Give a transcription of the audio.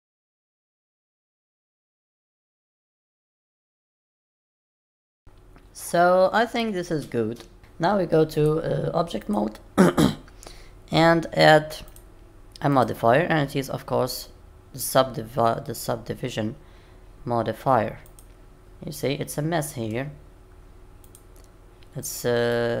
So I think this is good. Now we go to object mode and add a modifier, and it is of course the subdivision modifier. You see it's a mess here. Let's